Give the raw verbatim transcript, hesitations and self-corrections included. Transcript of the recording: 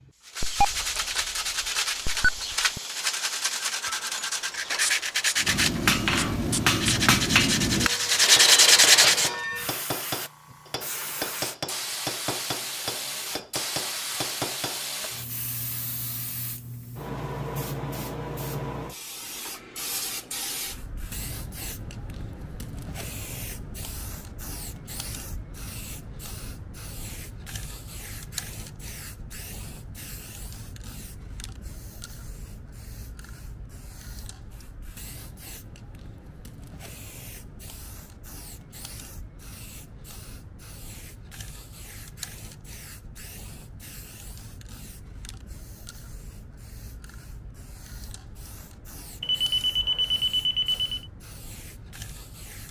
(no speech)